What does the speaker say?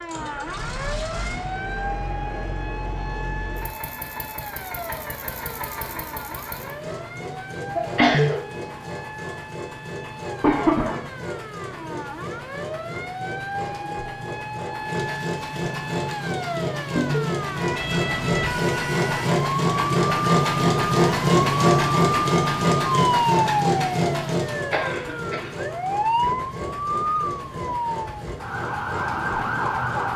(no speech)